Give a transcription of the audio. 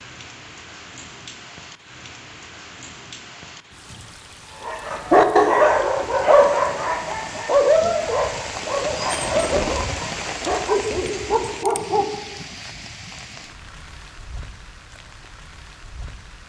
(no speech)